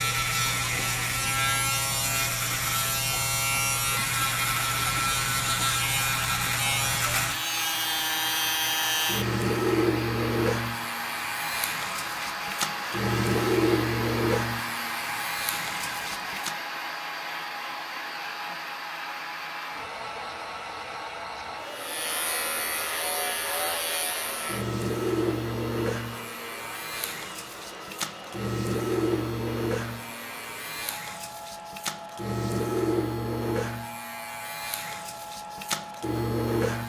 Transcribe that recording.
(no speech)